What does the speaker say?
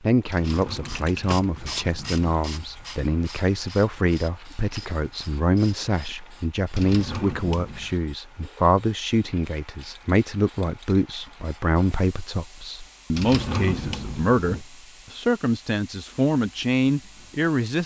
Then came lots of plate armour for chest and arms. Then in the case of Elfrida, petticoats and Roman sash and Japanese wickerwork shoes and father's shooting gaiters made to look like boots by brown paper tops. In most cases of murder, the circumstances form a chain irresistible